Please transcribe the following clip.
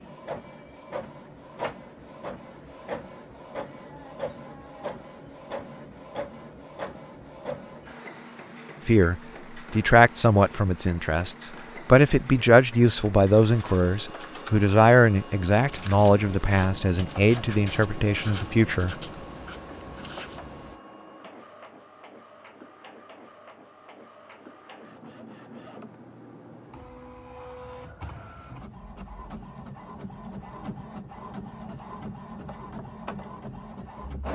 Fear detracts somewhat from its interests, but if it be judged useful by those inquirers who desire an exact knowledge of the past as an aid to the interpretation of the future,